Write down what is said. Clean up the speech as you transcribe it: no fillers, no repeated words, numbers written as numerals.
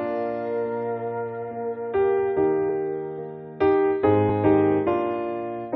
(no speech)